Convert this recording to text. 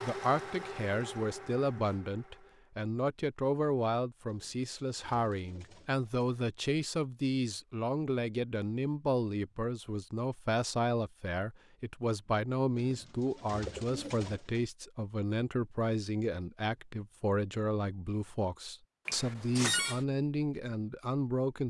The Arctic hares were still abundant, and not yet overwild from ceaseless harrying, and though the chase of these long-legged and nimble leapers was no facile affair, it was by no means too arduous for the tastes of an enterprising and active forager like Blue Fox. Of these unending and unbroken